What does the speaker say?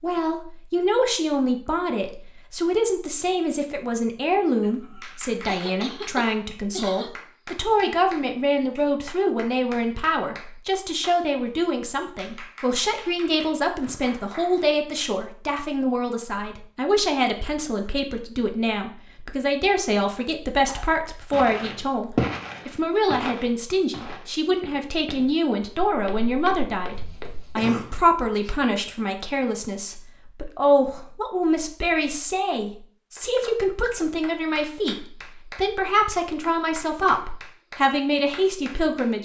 "Well, you know she only bought it, so it isn't the same as if it was an heirloom," said Diana, trying to console. "The Tory government ran the road through when they were in power, just to show they were doing something. We'll shut Green Gables up and spend the whole day at the shore, daffing the world aside. I wish I had a pencil and paper to do it now, because I dare say I'll forget the best parts before I reach home. If Marilla had been stingy, she wouldn't have taken you and Dora when your mother died. I am properly punished for my carelessness. But oh, what will Miss Barry say? See if you can put something under my feet. Then perhaps I can draw myself up, having made a hasty pilgrimage